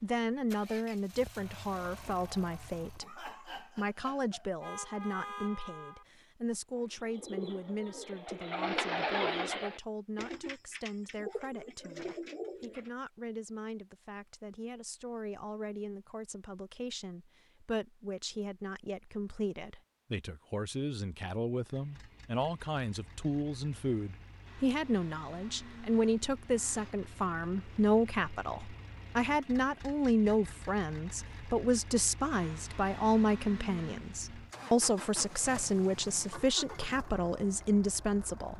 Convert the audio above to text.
Then another and a different horror fell to my fate. My college bills had not been paid, and the school tradesmen who administered to the wants of the boys were told not to extend their credit to me. He could not rid his mind of the fact that he had a story already in the course of publication, but which he had not yet completed. They took horses and cattle with them, and all kinds of tools and food. He had no knowledge, and when he took this second farm, no capital. I had not only no friends, but was despised by all my companions. Also for success in which a sufficient capital is indispensable.